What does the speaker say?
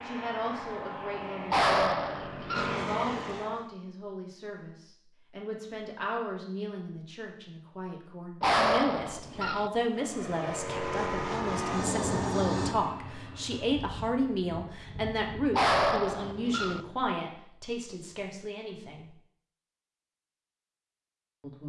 She had also a great many children who belonged to his holy service, and would spend hours kneeling in the church in a quiet corner. I noticed that although Mrs. Levice kept up an almost incessant flow of talk, she ate a hearty meal, and that Ruth, who was unusually quiet, tasted scarcely anything.